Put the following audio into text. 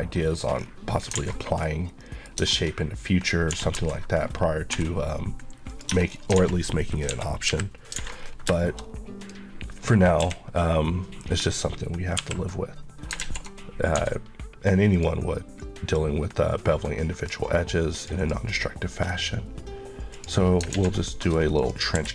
ideas on possibly applying the shape in the future or something like that prior to at least making it an option. But for now, it's just something we have to live with, and anyone would, dealing with beveling individual edges in a non-destructive fashion. So we'll just do a little trench